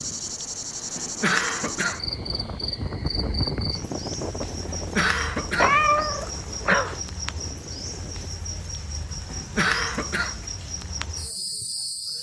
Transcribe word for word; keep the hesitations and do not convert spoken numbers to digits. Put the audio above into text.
(no speech)